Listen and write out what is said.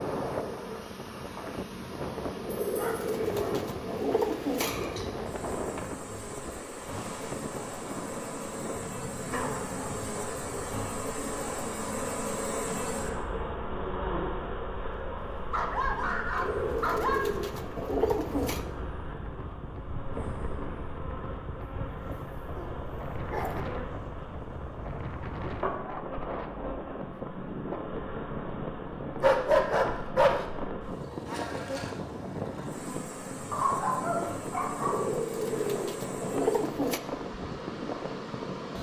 (no speech)